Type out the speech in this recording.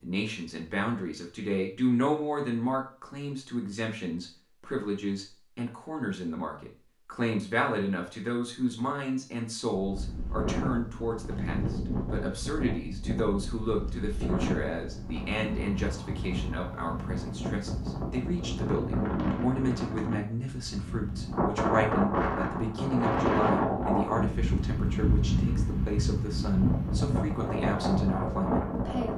The nations and boundaries of today do no more than mark claims to exemptions, privileges, and corners in the market, claims valid enough to those whose minds and souls are turned towards the past, but absurdities to those who look to the future as the end and justification of our present stresses. They reached the building, ornamented with magnificent fruits, which ripen at the beginning of July in the artificial temperature which takes the place of the sun, so frequently absent in our climate. Pale,